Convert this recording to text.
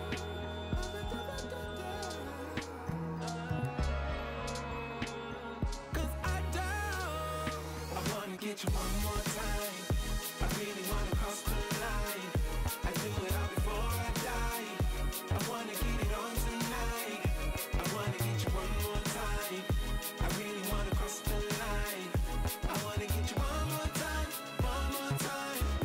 Get you one more time. I really wanna cross the line. I do it all before I die. I wanna get it on tonight. I wanna get you one more time. I really wanna cross the line. I wanna get you one more time.